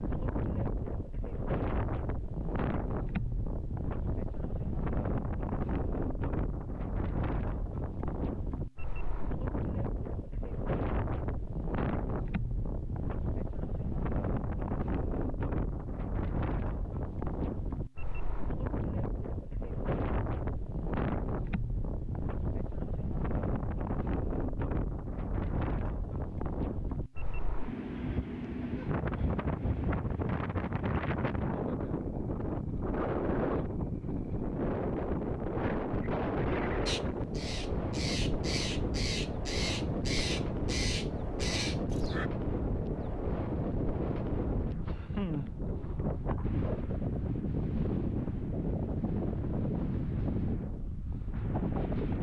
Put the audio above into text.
(no speech)